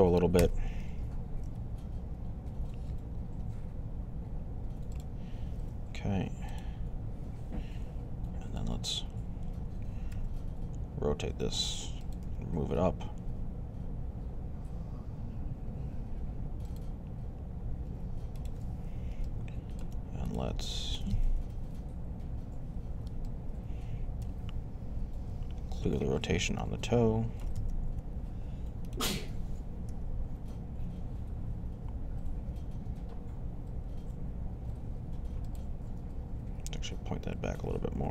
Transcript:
a little bit. Okay. And then let's rotate this, move it up. And let's clear the rotation on the toe. Actually point that back a little bit more.